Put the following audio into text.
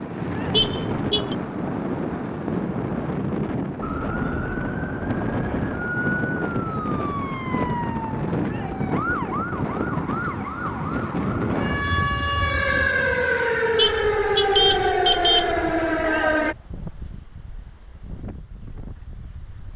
(no speech)